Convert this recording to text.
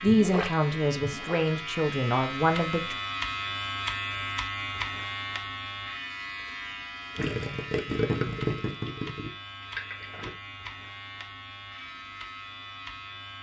These encounters with strange children are one of the